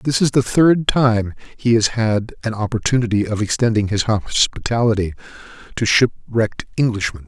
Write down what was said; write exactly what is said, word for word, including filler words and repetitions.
This is the third time he has had an opportunity of extending his hospitality to shipwrecked Englishmen.